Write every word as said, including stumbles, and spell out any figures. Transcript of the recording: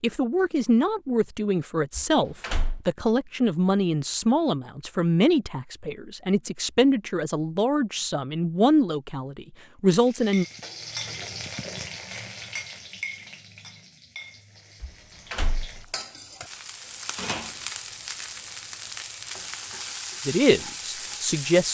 If the work is not worth doing for itself, the collection of money in small amounts from many taxpayers and its expenditure as a large sum in one locality results in an that is, suggests